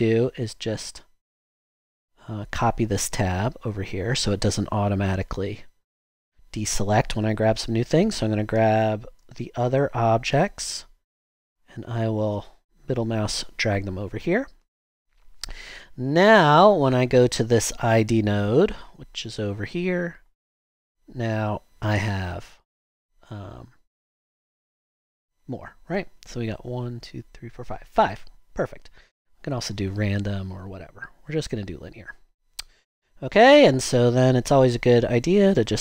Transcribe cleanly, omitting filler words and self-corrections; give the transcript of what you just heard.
do is just copy this tab over here so it doesn't automatically deselect when I grab some new things. So I'm going to grab the other objects and I will middle mouse drag them over here. Now when I go to this ID node, which is over here, now I have more, right? So we got 1, 2, 3, 4, 5. 5. Perfect. We can also do random or whatever. We're just going to do linear. Okay, and so then it's always a good idea to just